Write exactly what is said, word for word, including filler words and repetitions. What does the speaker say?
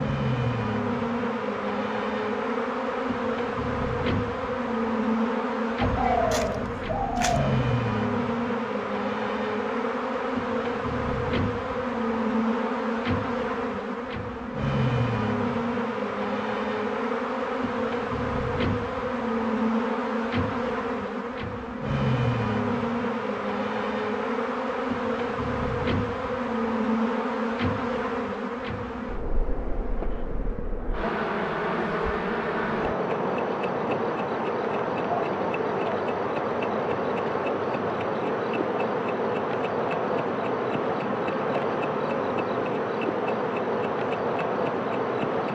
(no speech)